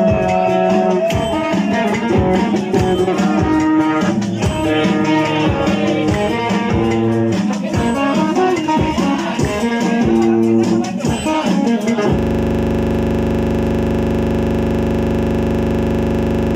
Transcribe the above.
(no speech)